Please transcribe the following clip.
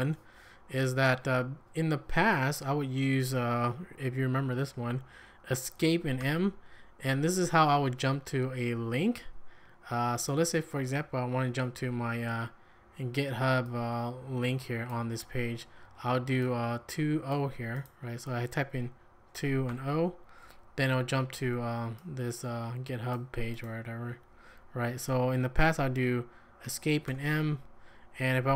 is that in the past I would use, if you remember this one, escape and M, and this is how I would jump to a link. So let's say, for example, I want to jump to my GitHub link here on this page. I'll do 2O here, right? So I type in 2 and O, then I'll jump to this GitHub page or whatever, right? So in the past I'll do escape and M, and if I